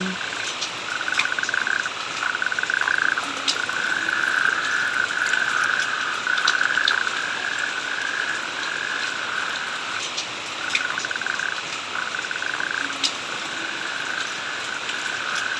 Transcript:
(no speech)